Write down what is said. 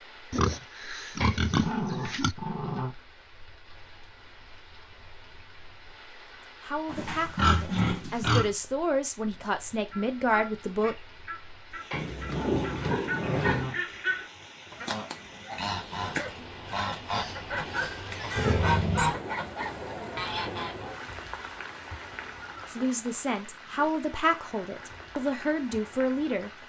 How will the pack hold it? As good as Thor's when he caught Snake Midgard with the bullet. Lose the scent. How will the pack hold it? What will the herd do for a leader?